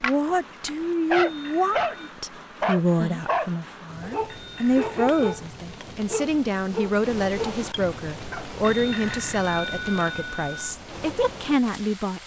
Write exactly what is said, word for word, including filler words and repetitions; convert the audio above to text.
"What do you want?" he roared out from afar, and they froze as they came. And sitting down he wrote a letter to his broker, ordering him to sell out at the market price. "If it cannot be bought